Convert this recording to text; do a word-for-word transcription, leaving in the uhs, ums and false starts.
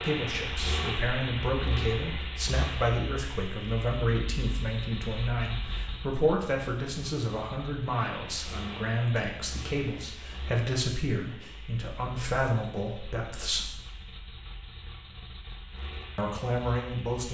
cable ships, repairing a broken cable snapped by the earthquake of November eighteenth, nineteen twenty-nine, report that for distances of a hundred miles on Grand Banks the cables have disappeared into unfathomable depths. Are clamoring, boasting